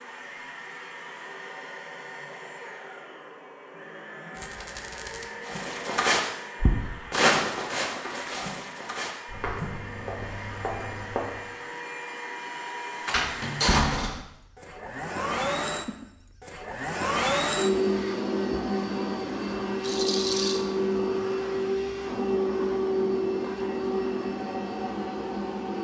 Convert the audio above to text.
(no speech)